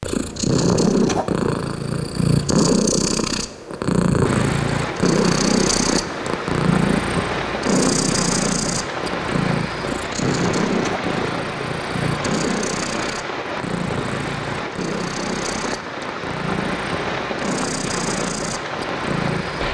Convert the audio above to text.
(no speech)